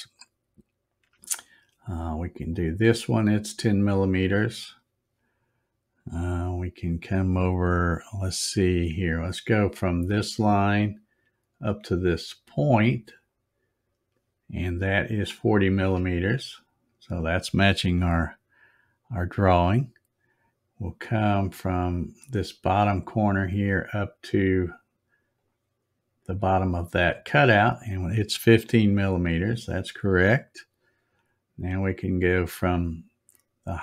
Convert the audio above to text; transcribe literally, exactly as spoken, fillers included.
Uh, we can do this one. It's ten millimeters. Uh, we can come over, let's see here. Let's go from this line up to this point, and that is forty millimeters. So that's matching our, our drawing. We'll come from this bottom corner here up to the bottom of that cutout, and it's fifteen millimeters. That's correct. Now we can go from